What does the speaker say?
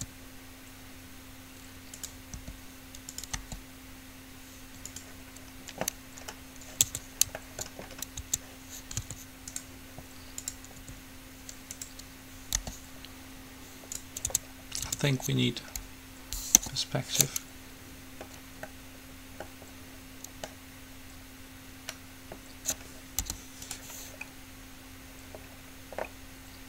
I think we need perspective.